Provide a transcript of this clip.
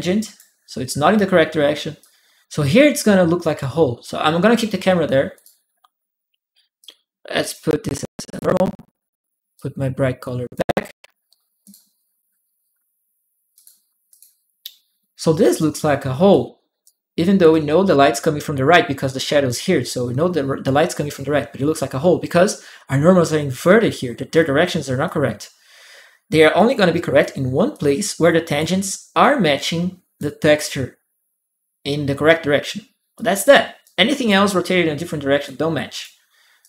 so it's not in the correct direction. So here it's gonna look like a hole. So I'm gonna keep the camera there. Let's put this as normal. Put my bright color back. So this looks like a hole, even though we know the light's coming from the right because the shadow's here. So we know the light's coming from the right, but it looks like a hole because our normals are inverted here. Their directions are not correct. They are only going to be correct in one place where the tangents are matching the texture in the correct direction. But that's that. Anything else rotated in a different direction don't match.